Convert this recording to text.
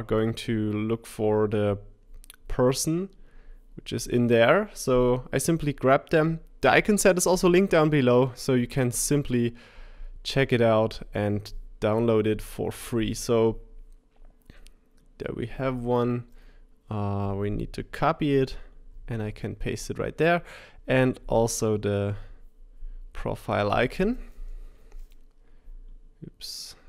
going to look for the person which is in there. So I simply grab them. The icon set is also linked down below, so you can simply check it out and download it for free. So there we have one. We need to copy it, and I can paste it right there, and also the profile icon. Oops,